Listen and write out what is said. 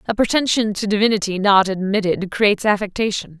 A pretension to divinity not admitted creates affectation.